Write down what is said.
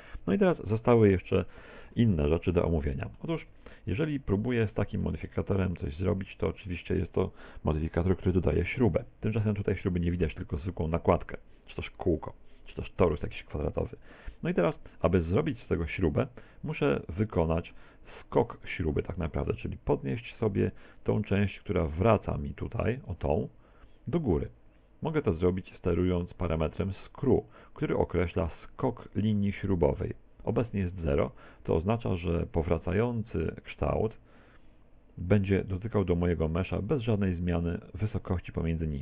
No i teraz zostały jeszcze inne rzeczy do omówienia. Otóż, jeżeli próbuję z takim modyfikatorem coś zrobić, to oczywiście jest to modyfikator, który dodaje śrubę. Tymczasem tutaj śruby nie widać, tylko zwykłą nakładkę, czy też kółko, czy też torus jakiś kwadratowy. No i teraz, aby zrobić z tego śrubę, muszę wykonać skok śruby tak naprawdę, czyli podnieść sobie tą część, która wraca mi tutaj, o tą, do góry. Mogę to zrobić sterując parametrem screw, który określa skok linii śrubowej. Obecnie jest 0, to oznacza, że powracający kształt będzie dotykał do mojego mesza bez żadnej zmiany wysokości pomiędzy nimi.